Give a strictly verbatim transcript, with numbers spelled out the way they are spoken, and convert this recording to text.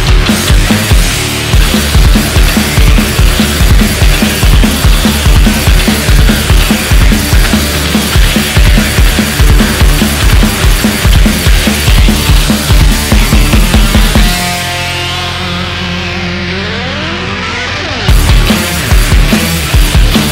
(no speech)